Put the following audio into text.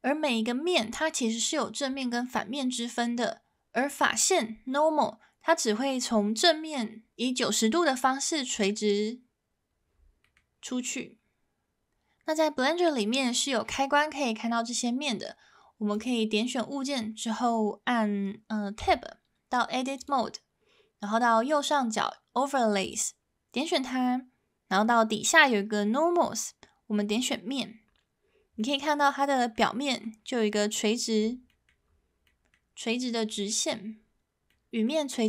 而每一个面它其实是有正面跟反面之分的，而发线 normal 它只会从正面以90度的方式垂直出去。那在 Blender 里面是有开关可以看到这些面的，我们可以点选物件之后按Tab 到 Edit Mode， 然后到右上角 Overlays 点选它，然后到底下有一个 Normals， 我们点选面，你可以看到它的表面就有一个垂直的直线，与面垂